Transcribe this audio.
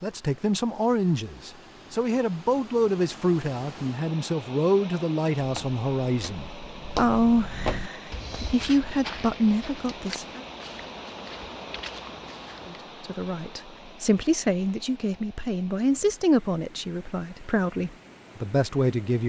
Let's take them some oranges. So he had a boatload of his fruit out and had himself rowed to the lighthouse on the horizon. Oh, if you had but never got this to the right. Simply saying that you gave me pain by insisting upon it, she replied proudly. The best way to give you